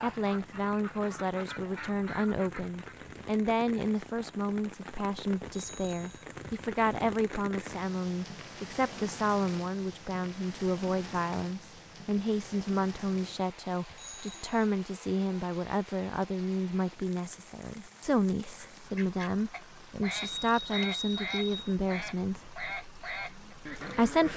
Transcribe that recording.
At length Valancourt's letters were returned unopened, and then, in the first moments of passionate despair, he forgot every promise to Emily, except the solemn one which bound him to avoid violence, and hastened to Montoni's château, determined to see him by whatever other means might be necessary. "So, niece," said madame, when she stopped under some degree of embarrassment, "I sent for M.